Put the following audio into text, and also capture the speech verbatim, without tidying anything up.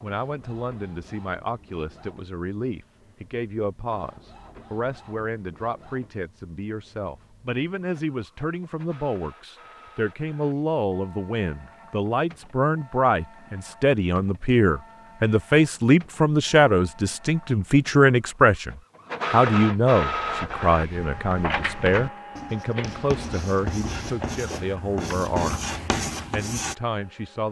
When I went to London to see my oculist, it was a relief. It gave you a pause, a rest wherein to drop pretense and be yourself. But even as he was turning from the bulwarks, there came a lull of the wind. The lights burned bright and steady on the pier, and the face leaped from the shadows, distinct in feature and expression. "How do you know?" she cried in a kind of despair, and coming close to her, he took gently a hold of her arm, and each time she saw